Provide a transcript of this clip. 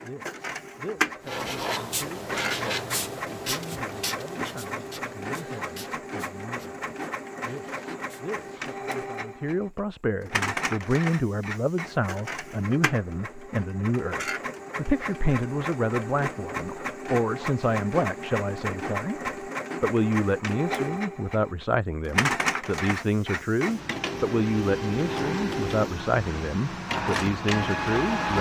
Material prosperity will bring into our beloved South a new heaven and a new earth. The picture painted was a rather black one, or since I am black, shall I say sorry? But will you let me assume, without reciting them, that these things are true? But will you let me assume, without reciting them, that these things are true?